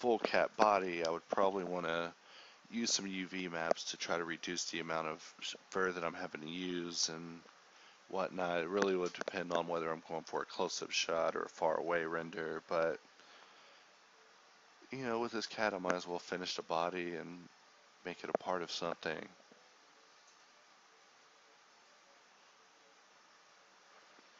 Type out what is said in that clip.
full cat body, I would probably want to use some UV maps to try to reduce the amount of fur that I'm having to use and whatnot. It really would depend on whether I'm going for a close-up shot or a far away render, but you know, with this cat I might as well finish the body and make it a part of something.